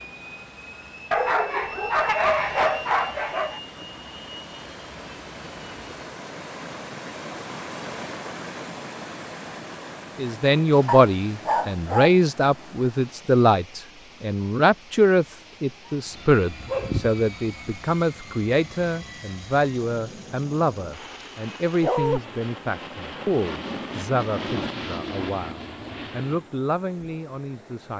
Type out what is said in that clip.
Is then your body, and raised up with its delight, enraptureth it the spirit, so that it becometh creator, and valuer, and lover, and everything's benefactor. Paused Zarathustra a while, and looked lovingly on his disciple.